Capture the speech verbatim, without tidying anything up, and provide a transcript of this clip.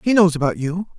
He knows about you.